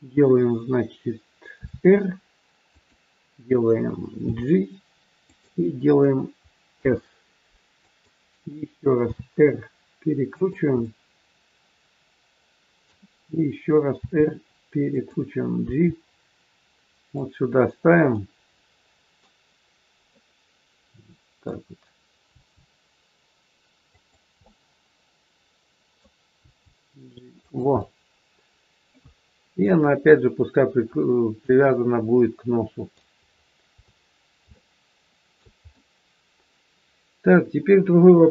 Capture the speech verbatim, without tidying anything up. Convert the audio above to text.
Делаем, значит, R, делаем G и делаем S. Еще раз R перекручиваем. И еще раз R перекручиваем. G. Вот сюда ставим. Так вот. Во. И она опять же пускай привязана будет к носу. Так, теперь другой вопрос.